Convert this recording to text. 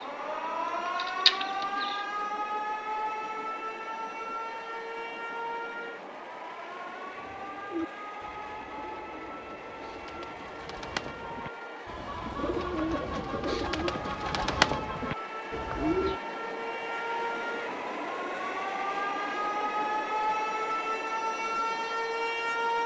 (no speech)